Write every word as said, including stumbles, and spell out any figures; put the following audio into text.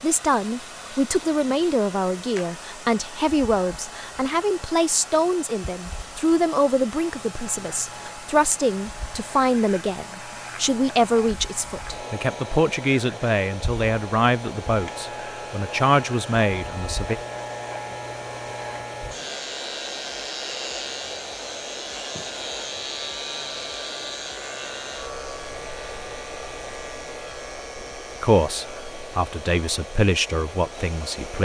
This done, we took the remainder of our gear and heavy robes, and having placed stones in them, threw them over the brink of the precipice, thrusting to find them again, should we ever reach its foot. They kept the Portuguese at bay until they had arrived at the boats, when a charge was made on the Seville. Of course, after Davis had pillaged her of what things he pleased.